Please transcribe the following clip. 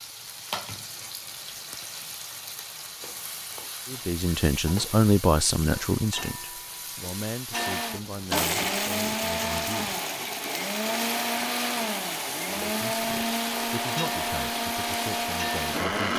With these intentions only by some natural instinct, while man perceives them by means of which is not the case with the perception of those